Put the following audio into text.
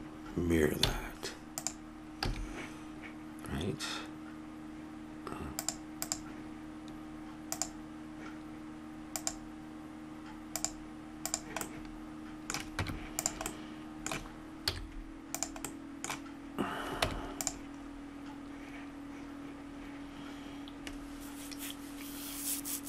mirror that. Right.